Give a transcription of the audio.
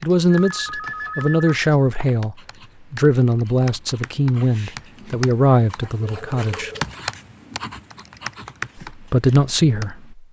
It was in the midst of another shower of hail, driven on the blasts of a keen wind, that we arrived at the little cottage, but did not see her.